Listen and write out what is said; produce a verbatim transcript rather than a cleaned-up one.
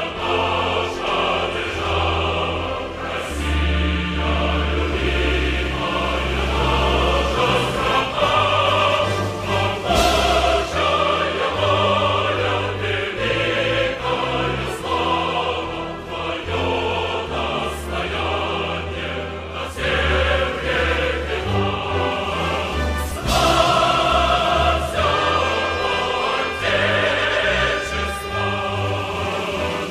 (no speech)